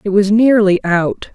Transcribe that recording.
It was nearly out.